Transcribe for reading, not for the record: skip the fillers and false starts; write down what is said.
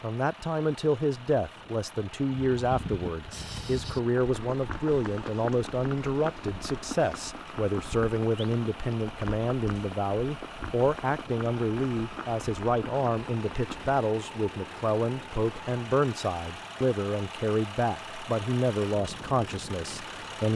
From that time until his death, less than 2 years afterward, his career was one of brilliant and almost uninterrupted success, whether serving with an independent command in the Valley or acting under Lee as his right arm in the pitched battles with McClellan, Pope, and Burnside, liver and carried back, but he never lost consciousness.